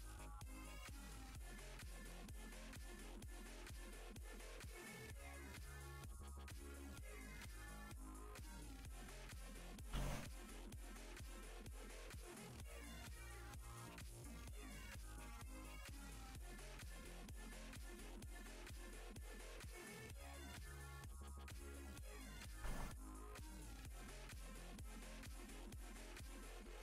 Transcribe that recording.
(no speech)